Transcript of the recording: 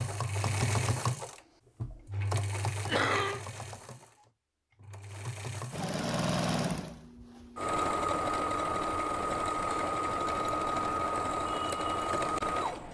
(no speech)